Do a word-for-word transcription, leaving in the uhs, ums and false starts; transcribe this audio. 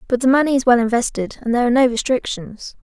But the money is well invested and there are no restrictions.